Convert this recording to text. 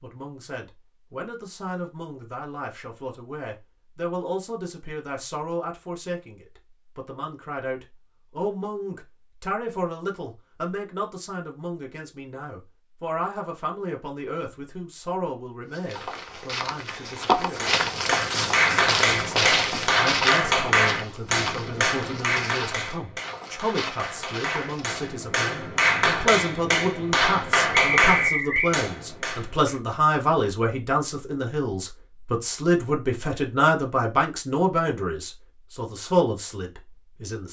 But Mung said: "When at the sign of Mung thy life shall float away, there will also disappear thy sorrow at forsaking it." But the man cried out: "O Mung, tarry for a little, and make not the sign of Mung against me now, for I have a family upon the earth with whom sorrow will remain though mine should disappear." And said: "Yet less tolerable to thee shall be the 40 million years to come. Cholic hath lived among the cities of men, and pleasant are the woodland paths and the paths of the plains, and pleasant the high valleys where he danceth in the hills. But Slid would be fettered neither by banks nor boundaries, so the soul of Slid is in the sea."